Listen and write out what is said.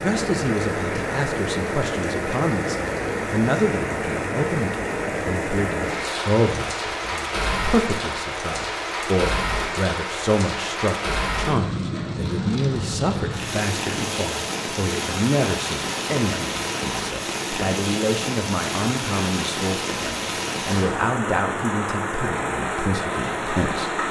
Just as he was about to ask her some questions upon this, another villager opened the door and appeared perfectly surprised, or rather so much struck with her charms that he had nearly suffered the bastard to fall, for he had never seen anything so. By the relation of my uncommon misfortune, and without doubt he will take part in the principal course.